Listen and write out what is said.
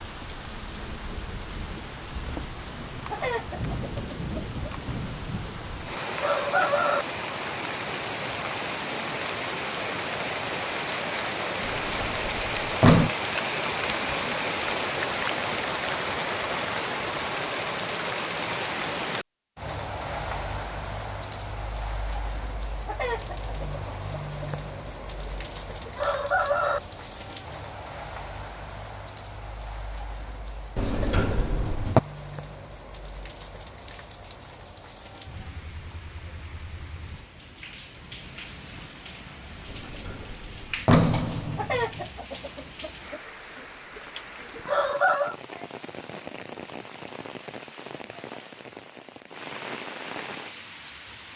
(no speech)